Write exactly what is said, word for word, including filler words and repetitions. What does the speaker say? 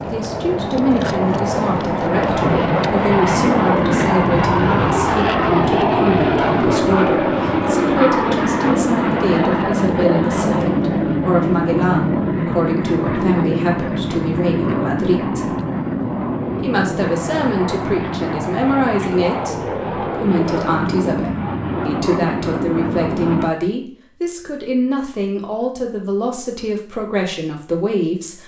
The astute Dominican does not at the rectory, though very soon after celebrating mass he had gone to the convent of this order, situated just inside the gate of Isabella the Second, or of Magellan, according to what family happened to be reigning in Madrid. "He must have a sermon to preach and is memorizing it," commented Aunt Isabel. To that of the reflecting body, this could in nothing alter the velocity of progression of the waves,